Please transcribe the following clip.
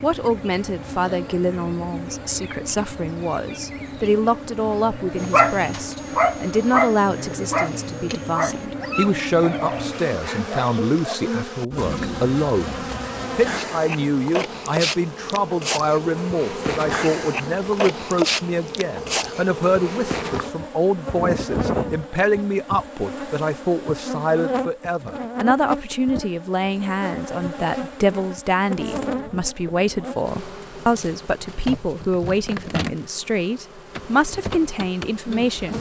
What augmented Father Gillenormand's secret suffering was, that he locked it all up within his breast, and did not allow its existence to be divined. He was shown upstairs, and found Lucy at her work, alone. "Since I knew you, I have been troubled by a remorse that I thought would never reproach me again, and have heard whispers from old voices impelling me upward that I thought were silent for ever." Another opportunity of laying hands on that devil's dandy must be waited for. Houses, but to people who were waiting for them in the street, must have contained information